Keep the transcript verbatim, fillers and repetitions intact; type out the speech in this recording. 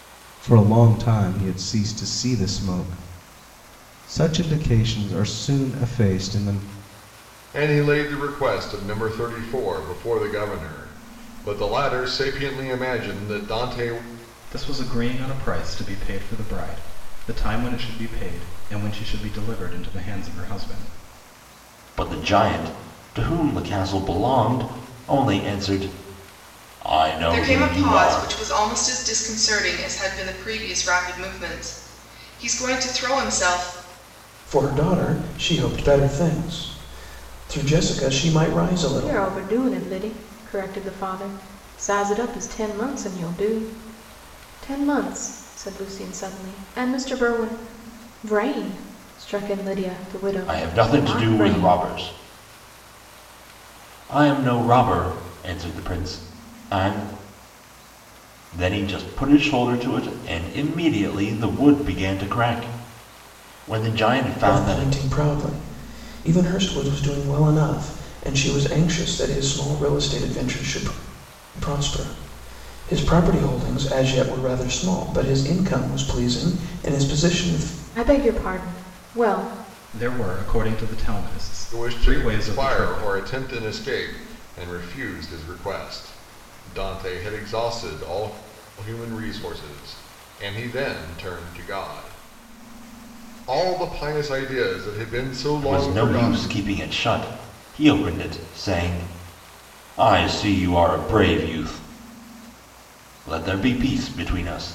For a long time he had ceased to see the smoke. Such indications are soon effaced in the... And he laid the request of number thirty-four before the governor, but the latter sapiently imagined that Dante... This was agreeing on a price to be paid for the bride, the time when it should be paid, and when she should be delivered into the hands of her husband. But the giant, to whom the castle belonged, only answered, I know There came a pause which was almost as disconcerting as had been the previous rapid movements. He's going to throw himself. For her daughter, she hoped better things. Through Jessica, she might rise a little. You're overdoing it, Liddy, corrected the father. Size it up as ten months and you'll do. Ten months, said Lucian suddenly. And Mister Berwin... Vrain, struck in Lydia, the widow. I have nothing to do with robbers. I am no robber, answered the prince. And then he just put his shoulder to it, and immediately the wood began to crack. When the giant found that... Pointing proudly. Even Hurstwood was doing well enough, and she was anxious that his small real estate adventures should pr prosper. His property holdings as yet were rather small, but his income was pleasing, and his position... I beg your pardon. Well... There were, according to the Talmudists, three ways of fire or attempt an escape, and refused his request. Dante had exhausted all human resources, and he then turned to God. All the pious ideas that had been so long forgotten... There was no use keeping it shut. He opened it, saying, I see you are a brave youth. Let there be peace between us.